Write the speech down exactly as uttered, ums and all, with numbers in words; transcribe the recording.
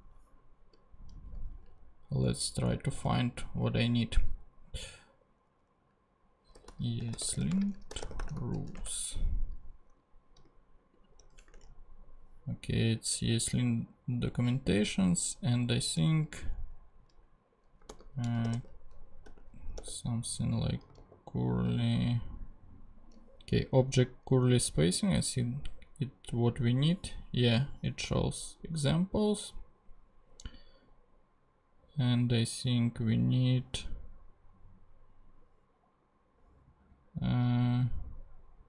Let's try to find what I need. ESLint rules. Okay, it's ESLint documentations, and I think uh, something like curly. Okay, object curly spacing. I think it what we need. Yeah, it shows examples, and I think we need. Uh,